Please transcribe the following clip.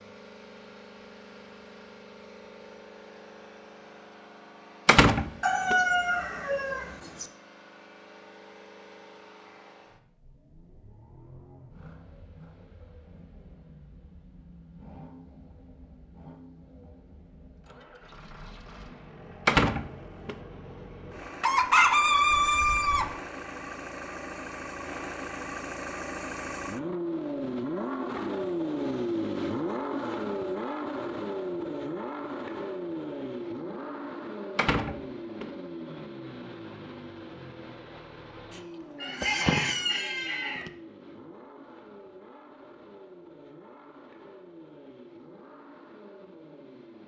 (no speech)